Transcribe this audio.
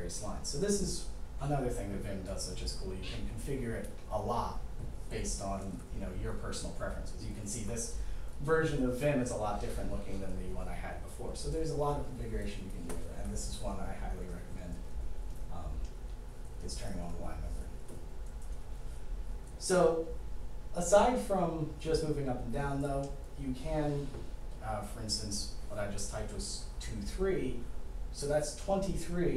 various lines. So this is another thing that Vim does, which is cool. You can configure it a lot based on your personal preferences. You can see this version of Vim is a lot different looking than the one I had before. So there's a lot of configuration you can do with it, and this is one I highly recommend, is turning on the line number. So aside from just moving up and down though, you can, for instance, what I just typed was 23, so that's 23